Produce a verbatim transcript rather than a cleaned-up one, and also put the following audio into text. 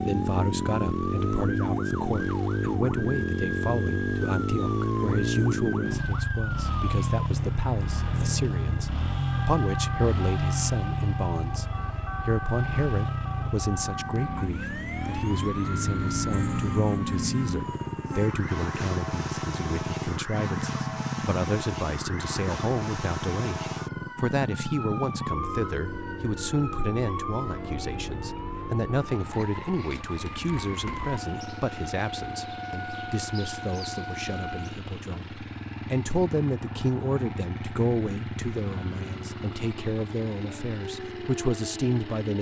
Then Varus got up and departed out of the court, and went away the day following to Antioch, where his usual residence was, because that was the palace of the Syrians. Upon which Herod laid his son in bonds. Hereupon Herod was in such great grief that he was ready to send his son to Rome to Caesar, there to give an account of these his wicked contrivances. But others advised him to sail home without delay, for that if he were once come thither, he would soon put an end to all accusations, and that nothing afforded any weight to his accusers at present but his absence, and dismissed those that were shut up in the hippodrome, and told them that the king ordered them to go away to their own lands, and take care of their own affairs, which was esteemed by the